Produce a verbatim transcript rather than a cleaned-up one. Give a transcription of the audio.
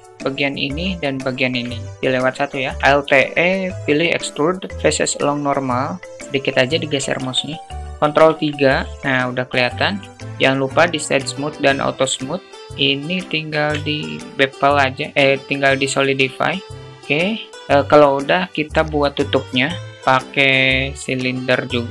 bagian ini dan bagian ini dilewat satu ya. Alt E pilih extrude faces along normal, sedikit aja digeser mouse-nya. Ctrl tiga, nah udah kelihatan. Jangan lupa di stage smooth dan auto smooth. Ini tinggal di bevel aja, eh tinggal di solidify. Oke, e, kalau udah kita buat tutupnya pakai silinder juga.